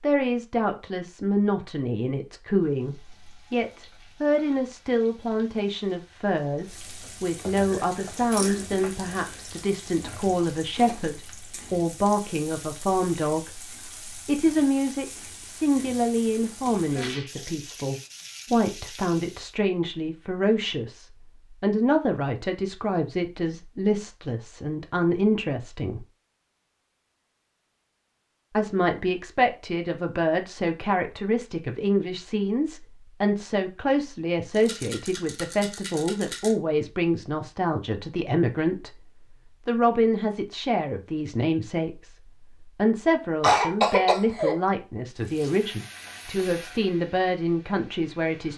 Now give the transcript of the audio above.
There is doubtless monotony in its cooing, yet heard in a still plantation of firs, with no other sound than perhaps the distant call of a shepherd or barking of a farm dog, it is a music singularly in harmony with the peaceful. White found it strangely ferocious, and another writer describes it as listless and uninteresting. As might be expected of a bird so characteristic of English scenes, and so closely associated with the festival that always brings nostalgia to the emigrant, the robin has its share of these namesakes, and several of them bear little likeness to the original. To have seen the bird in countries where it is